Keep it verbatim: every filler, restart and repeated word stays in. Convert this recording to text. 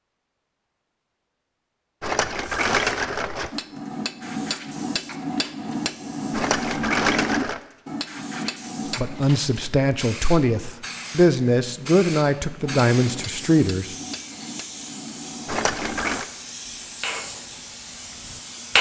but unsubstantial twentieth business, Good and I took the diamonds to Streeter's.